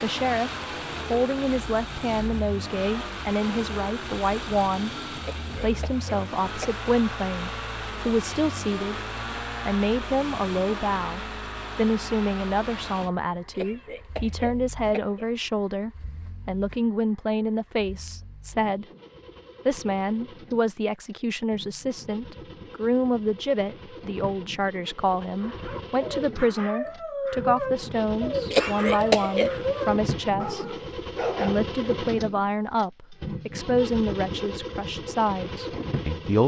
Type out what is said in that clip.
The sheriff, holding in his left hand the nosegay and in his right the white wand, placed himself opposite Gwynplaine, who was still seated, and made him a low bow. Then, assuming another solemn attitude, he turned his head over his shoulder, and looking Gwynplaine in the face, said, "This man, who was the executioner's assistant, groom of the gibbet, the old charters call him, went to the prisoner, took off the stones, one by one, from his chest, and lifted the plate of iron up, exposing the wretch's crushed sides."